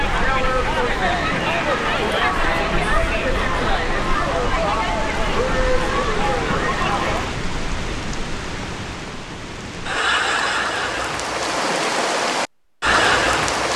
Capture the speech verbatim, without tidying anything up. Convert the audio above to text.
(no speech)